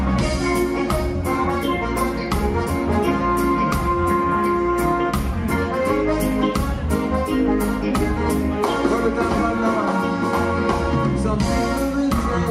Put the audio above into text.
(no speech)